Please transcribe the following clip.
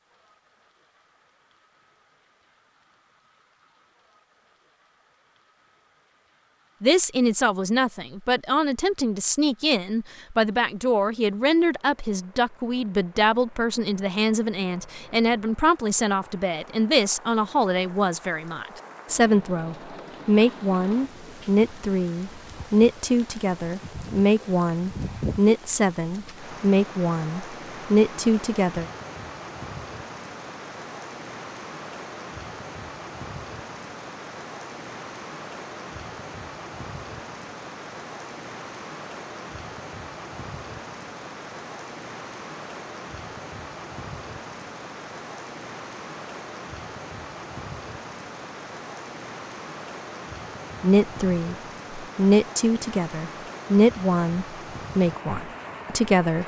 This in itself was nothing, but on attempting to sneak in by the back door, he had rendered up his duckweed-bedabbled person into the hands of an ant, and had been promptly sent off to bed, and this, on a holiday, was very much. 7th row. Make 1, knit 3, knit 2 together, make 1, knit 7, make 1, knit 2 together. Knit 3, knit 2 together, knit 1, make 1, together,